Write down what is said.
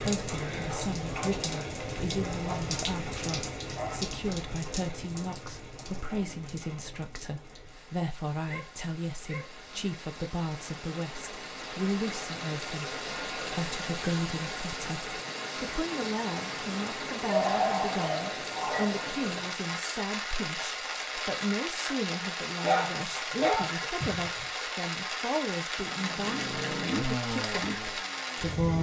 Hopefully her son Ridley is in the London Arts Block, secured by 13 locks for praising his instructor. Therefore I, Taliesin, chief of the bards of the West, will loose the oaken out of a golden fetter. Between the lad and Mac the battle had begun, and the king was in sad pinch. But no sooner had the lad rushed into the thick of it than the foe was beaten back with a kissing.